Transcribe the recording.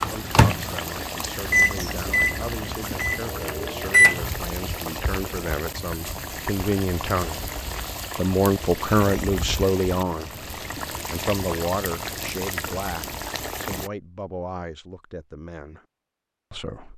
Probably should be careful with serving their plans to return for them at some convenient time. The mournful current moves slowly on, and from the water, shaded black, some white bubble eyes looked at the men. So